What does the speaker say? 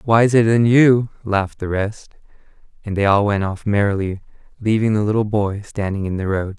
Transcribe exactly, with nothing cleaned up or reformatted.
"Wiser than you," laughed the rest, and they all went off merrily, leaving the little boy standing in the road.